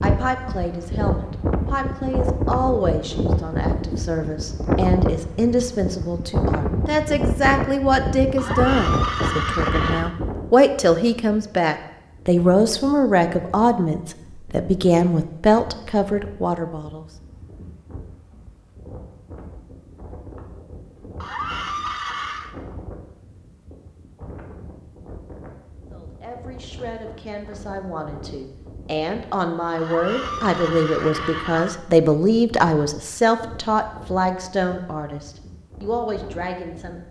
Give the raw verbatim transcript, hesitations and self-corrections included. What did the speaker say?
I pipe-clayed his helmet. Pipe clay is always used on active service and is indispensable to art. That's exactly what Dick has done, said Torpenhow. Wait till he comes back. They rose from a wreck of oddments that began with belt-covered water bottles. Sold every shred of canvas I wanted to. And, on my word, I believe it was because they believed I was a self-taught flagstone artist. You always drag in some